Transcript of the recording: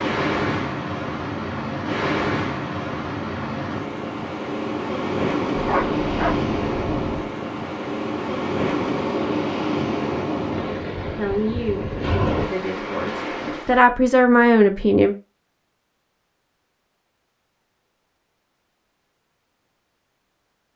Telling you into the discourse that I preserve my own opinion.